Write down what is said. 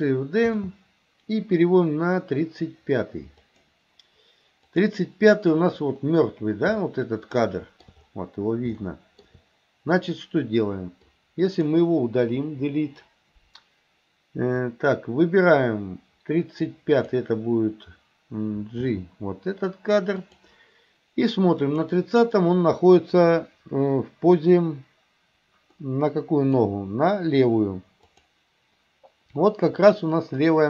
Shift-D и переводим на 35-й. 35-й у нас вот мертвый, да, вот этот кадр. Вот его видно. Значит, что делаем? Если мы его удалим, delete. Так, выбираем 35-й, это будет G, вот этот кадр. И смотрим, на 30-м он находится в позе на какую ногу? На левую. Вот как раз у нас левая